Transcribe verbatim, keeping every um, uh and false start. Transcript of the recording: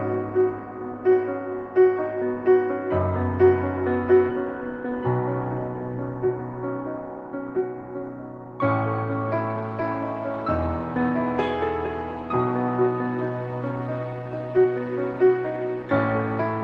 (no speech)